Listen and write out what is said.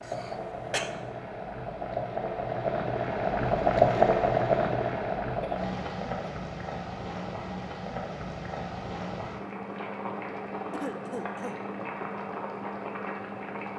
(no speech)